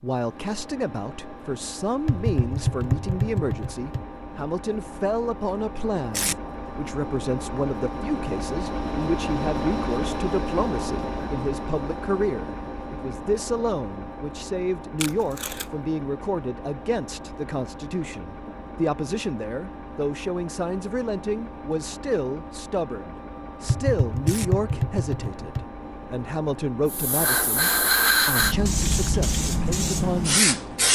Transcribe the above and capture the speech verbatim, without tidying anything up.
While casting about for some means for meeting the emergency, Hamilton fell upon a plan, which represents one of the few cases in which he had recourse to diplomacy in his public career. It was this alone which saved New York from being recorded against the Constitution. The opposition there, though showing signs of relenting, was still stubborn. Still, New York hesitated, and Hamilton wrote to Madison, "Our chance of success depends upon you